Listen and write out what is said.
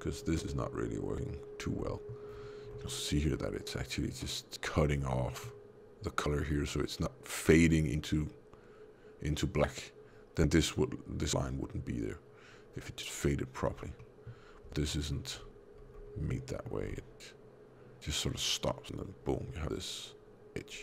because this is not really working too well. You'll see here that it's actually just cutting off the color here, so it's not fading into black. Then this line wouldn't be there if it just faded properly. This isn't made that way. It just sort of stops, and then boom, you have this edge.